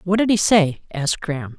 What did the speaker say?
"What did he say?" asked Graham.